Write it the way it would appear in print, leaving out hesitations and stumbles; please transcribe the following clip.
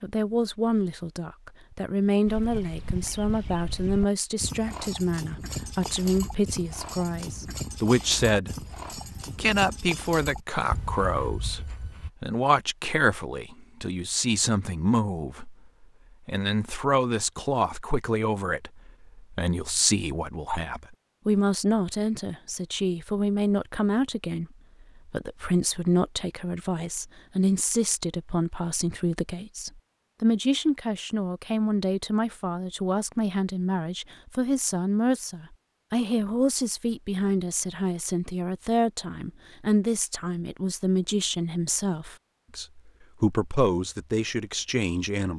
But there was one little duck that remained on the lake and swam about in the most distracted manner, uttering piteous cries. The witch said, "Get up before the cock crows, and watch carefully till you see something move, and then throw this cloth quickly over it, and you'll see what will happen." "We must not enter," said she, "for we may not come out again." But the prince would not take her advice, and insisted upon passing through the gates. The magician Kaschnur came one day to my father to ask my hand in marriage for his son Mirza. "I hear horses' feet behind us," said Hyacinthia a third time, and this time it was the magician himself, who proposed that they should exchange animals.